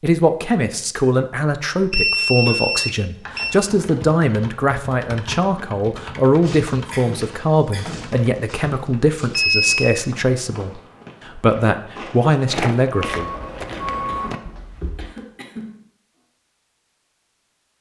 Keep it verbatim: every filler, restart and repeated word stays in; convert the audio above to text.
It is what chemists call an allotropic form of oxygen. Just as the diamond, graphite and charcoal are all different forms of carbon, and yet the chemical differences are scarcely traceable. But that wireless telegraphy